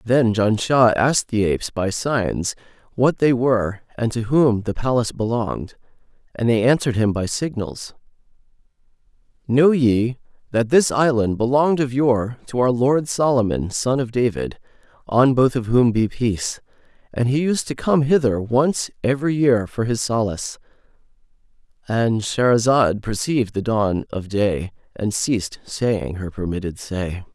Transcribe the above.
Then Janshah asked the apes by signs what they were and to whom the palace belonged, and they answered him by signals. Know ye that this island belonged of yore to our lord Solomon, son of David, on both of whom be peace, and he used to come hither once every year for his solace. And Shahrazad perceived the dawn of day, and ceased saying her permitted say.